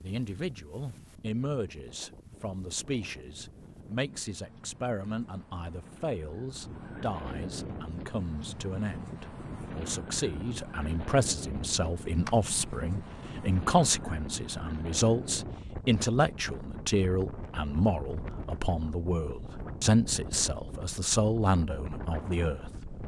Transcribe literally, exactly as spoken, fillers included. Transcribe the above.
The individual emerges from the species, makes his experiment and either fails, dies and comes to an end, or succeeds and impresses himself in offspring, in consequences and results, intellectual, material and moral upon the world, presents itself as the sole landowner of the earth.